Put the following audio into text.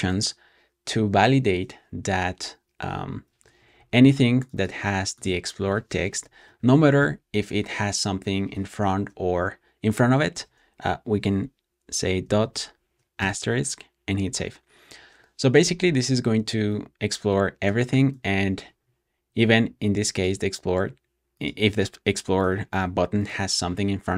actions to validate that anything that has the Explorer text, no matter if it has something in front or in front of it, we can say .** and hit save. So basically this is going to explore everything, and even in this case, the Explorer, if the Explorer button has something in front